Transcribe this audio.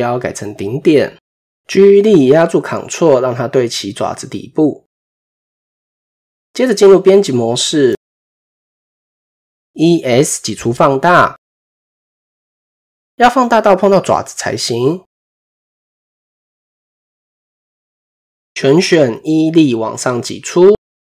要改成顶点，注意力压住 Ctrl 让它对齐爪子底部。接着进入编辑模式 ，ES 挤出放大，要放大到碰到爪子才行。全选伊利往上挤出，